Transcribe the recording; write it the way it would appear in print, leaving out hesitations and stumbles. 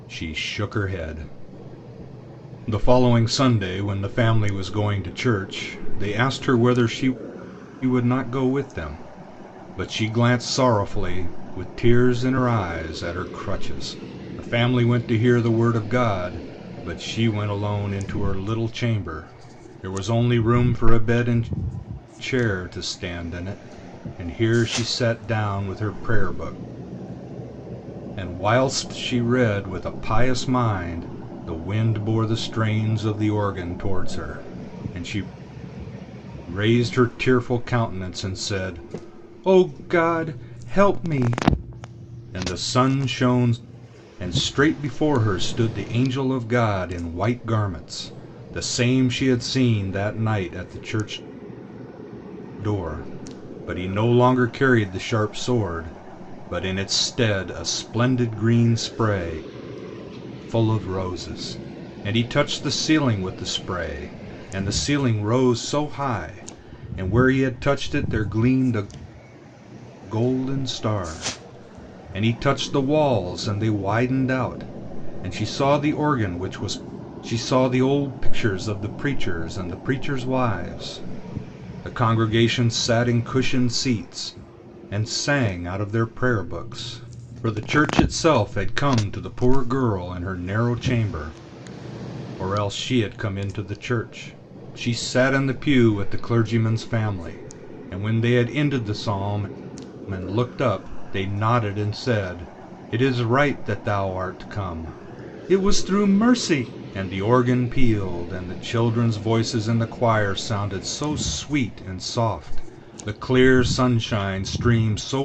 She shook her head. The following Sunday, when the family was going to church, they asked her whether she would not go with them, but she glanced sorrowfully, with tears in her eyes, at her crutches. The family went to hear the word of God, but she went alone into her little chamber. There was only room for a bed and chair to stand in it, and here she sat down with her prayer book. And whilst she read with a pious mind, the wind bore the strains of the organ towards her, and she raised her tearful countenance and said, "O God, help me!" And the sun shone, and straight before her stood the angel of God in white garments, the same she had seen that night at the church door. But he no longer carried the sharp sword, but in its stead a splendid green spray full of roses. And he touched the ceiling with the spray, and the ceiling rose so high, and where he had touched it there gleamed a golden star. And he touched the walls, and they widened out, and she saw the organ she saw the old pictures of the preachers and the preachers' wives. The congregation sat in cushioned seats and sang out of their prayer books, for the church itself had come to the poor girl in her narrow chamber, or else she had come into the church. She sat in the pew with the clergyman's family, and when they had ended the psalm and looked up, they nodded and said, "It is right that thou art come. It was through mercy." And the organ pealed, and the children's voices in the choir sounded so sweet and soft. The clear sunshine streamed so